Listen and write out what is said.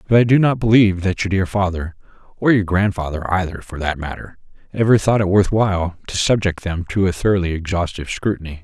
But I do not believe that your dear father, or your grandfather either for that matter, ever thought it worthwhile to subject them to a thoroughly exhaustive scrutiny.